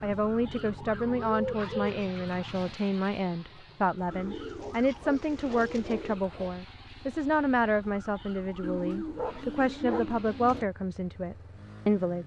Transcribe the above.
I have only to go stubbornly on towards my aim, and I shall attain my end, thought Levin. And it's something to work and take trouble for. This is not a matter of myself individually. The question of the public welfare comes into it. Invalid.